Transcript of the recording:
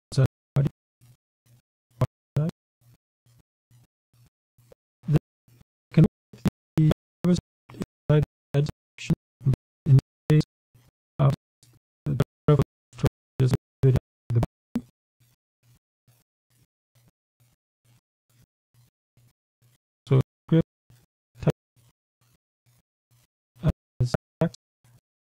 (no speech)